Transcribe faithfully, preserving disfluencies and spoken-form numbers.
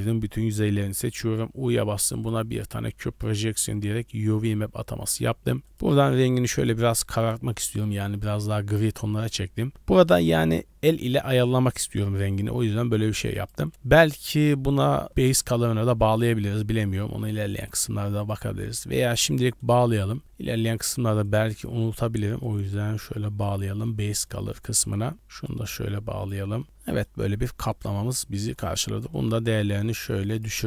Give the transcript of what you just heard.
Bütün yüzeylerini seçiyorum. U'ya bastım. Buna bir tane Curve Projection diyerek U V Map ataması yaptım. Buradan rengini şöyle biraz karartmak istiyorum. Yani biraz daha gri tonlara çektim. Burada yani el ile ayarlamak istiyorum rengini. O yüzden böyle bir şey yaptım. Belki buna base color'ına da bağlayabiliriz. Bilemiyorum. Onu ilerleyen kısımlarda bakabiliriz. Veya şimdilik bağlayalım. İlerleyen kısımlarda belki unutabilirim. O yüzden şöyle bağlayalım base color kısmına. Şunu da şöyle bağlayalım. Evet, böyle bir kaplamamız bizi karşıladı. Bunu da değerlerini şöyle düşür.